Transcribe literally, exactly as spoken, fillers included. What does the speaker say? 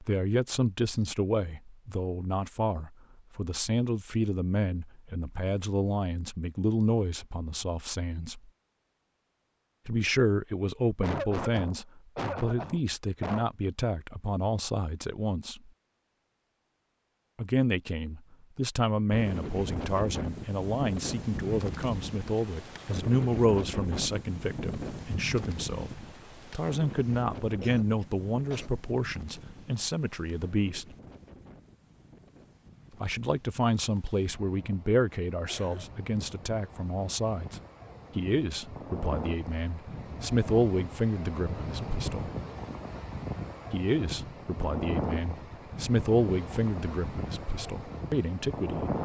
They are yet some distance away, though not far, for the sandaled feet of the men and the pads of the lions make little noise upon the soft sands. To be sure it was open at both ends, but at least they could not be attacked upon all sides at once. Again they came, this time a man opposing Tarzan and a lion seeking to overcome Smith Oldwick as Numa rose from his second victim and shook himself. Tarzan could not but again note the wondrous proportions and symmetry of the beast. "I should like to find some place where we can barricade ourselves against attack from all sides." "He is," replied the ape man. Smith Oldwick fingered the grip of his pistol. "He is," replied the ape man. Smith Oldwick fingered the grip of his pistol. "Great antiquity.